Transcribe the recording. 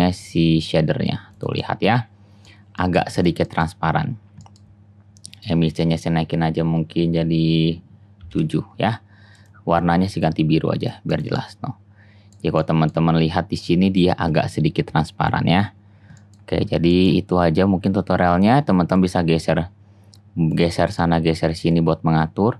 si shadernya. Tuh lihat ya, agak sedikit transparan. Emisinya saya naikin aja mungkin jadi 7 ya. Warnanya sih ganti biru aja biar jelas. Ya kalau teman-teman lihat di sini dia agak sedikit transparan ya. Oke, jadi itu aja mungkin tutorialnya. Teman-teman bisa geser sana geser sini buat mengatur.